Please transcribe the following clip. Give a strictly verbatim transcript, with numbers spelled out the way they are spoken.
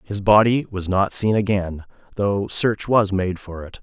His body was not seen again, though search was made for it.